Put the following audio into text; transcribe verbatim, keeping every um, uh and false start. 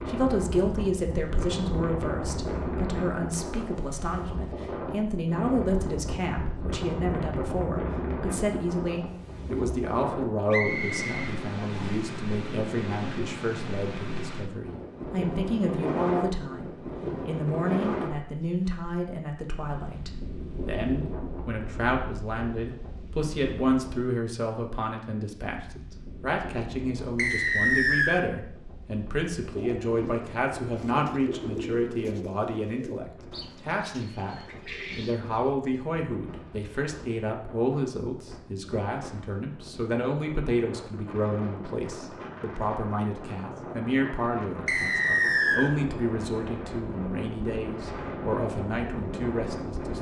She felt as guilty as if their positions were reversed, but to her unspeakable astonishment, Anthony not only lifted his cap, which he had never done before, but said easily, "It was the awful row the Snappy family used to make every night which first led to the discovery. I am thinking of you all the time, in the morning and at the noontide and at the twilight." Then, when a trout was landed, Pussy at once threw herself upon it and dispatched it. Rat-catching is only just one degree better, and principally enjoyed by cats who have not reached maturity in body and intellect. Cats, in fact, in their howl-de-hoy-hood, they first ate up all his oats, his grass and turnips, so that only potatoes could be grown in place. The proper-minded cat, a mere parlour of cat's only to be resorted to on rainy days, or of a night when too restless to